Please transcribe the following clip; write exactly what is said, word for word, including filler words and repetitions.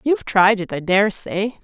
You've tried it, I dare say.